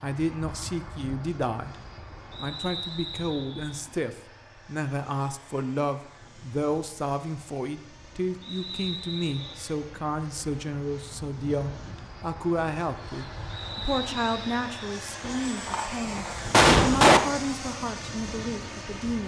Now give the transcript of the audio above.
I did not seek you, did I? I tried to be cold and stiff, never asked for love, though starving for it, till you came to me, so kind, so generous, so dear. How could I help it? The poor child naturally screamed with pain, and my pardons her heart in the belief that the demon